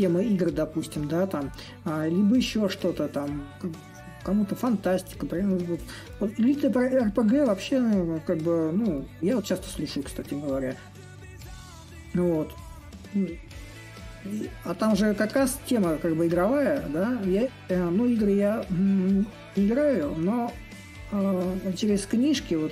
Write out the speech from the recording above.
темы игр, допустим, да, там, либо еще что-то там, кому-то фантастика, вот элитный РПГ вообще, как бы, ну, я вот часто слушаю, кстати говоря. Вот. А там же как раз тема, как бы, игровая, да, игры я не играю, но через книжки, вот,